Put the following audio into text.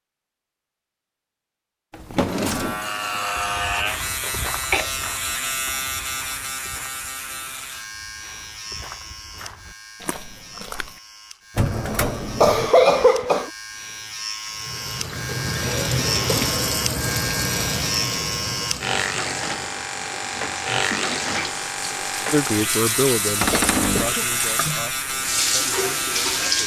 They're cool for a bill of them.